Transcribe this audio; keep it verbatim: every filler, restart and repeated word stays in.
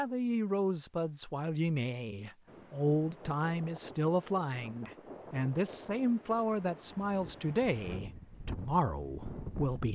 Gather ye rosebuds while ye may, Old Time is still a flying, And this same flower that smiles to day To morrow will be